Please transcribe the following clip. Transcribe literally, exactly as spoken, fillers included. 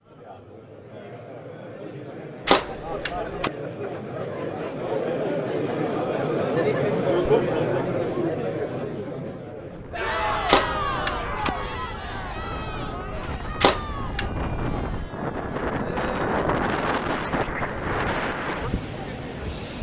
(no speech)